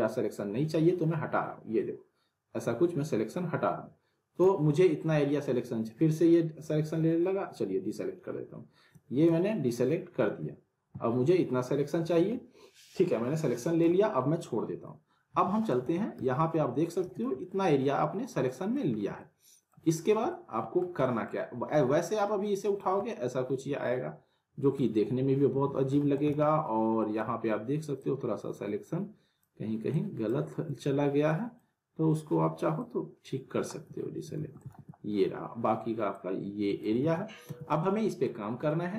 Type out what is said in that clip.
Selection नहीं चाहिए तो मैं हटा रहा हूँ, ये देखो ऐसा कुछ मैं सिलेक्शन हटा रहा हूँ, तो मुझे इतना एरिया सिलेक्शन, फिर से ये सिलेक्शन लेने लगा, चलिए डिसेलेक्ट कर देता हूँ, ये मैंने डिसेलेक्ट कर दिया। अब मुझे इतना सिलेक्शन चाहिए, ठीक है मैंने सिलेक्शन ले लिया, अब मैं छोड़ देता हूँ। अब हम चलते हैं, यहाँ पे आप देख सकते हो इतना एरिया आपने सिलेक्शन में लिया है। इसके बाद आपको करना क्या है, वैसे आप अभी इसे उठाओगे ऐसा कुछ ये आएगा जो कि देखने में भी बहुत अजीब लगेगा। और यहाँ पे आप देख सकते हो थोड़ा सा सिलेक्शन कहीं कहीं गलत चला गया है, तो उसको आप चाहो तो ठीक कर सकते हो डिसेलेक्ट, ये रहा, बाकी का आपका ये एरिया है। अब हमें इस पे काम करना है।